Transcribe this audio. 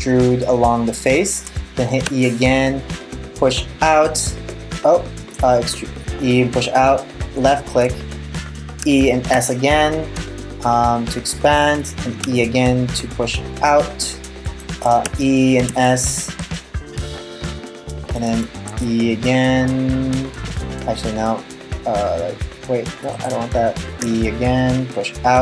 extrude along the face, then hit E again, push out, extrude, E and push out, left click, E and S again to expand, and E again to push out, E and S, and then E again, actually no, wait, no, I don't want that, E again, push out.